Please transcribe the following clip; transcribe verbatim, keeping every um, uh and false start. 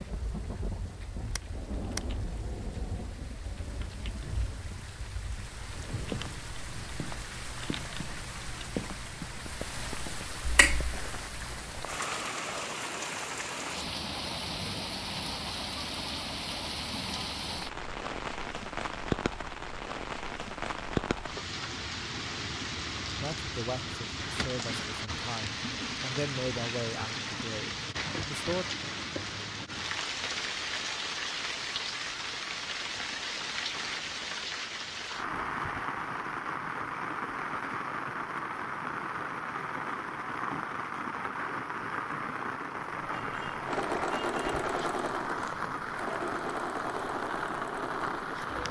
The wax to serve us for some time, and then made our way out of the grave. The store